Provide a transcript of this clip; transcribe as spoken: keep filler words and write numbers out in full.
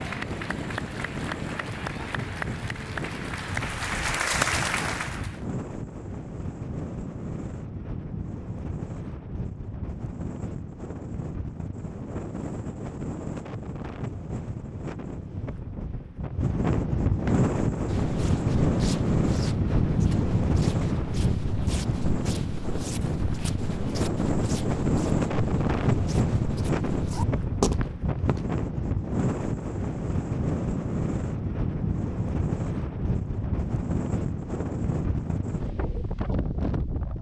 (no speech)